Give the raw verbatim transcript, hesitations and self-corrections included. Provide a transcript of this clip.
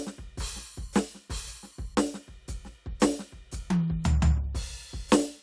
(no speech)